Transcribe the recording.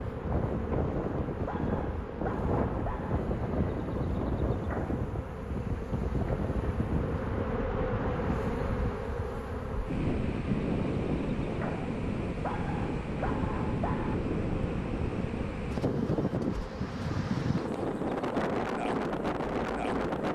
(no speech)